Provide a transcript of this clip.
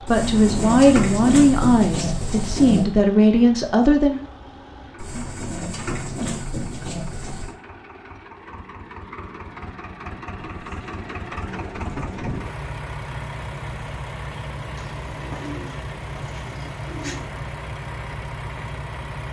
But to his wide and wandering eyes, it seemed that a radiance other than